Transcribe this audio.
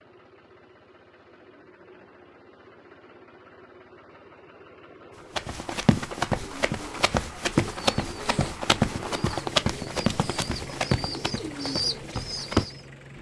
(no speech)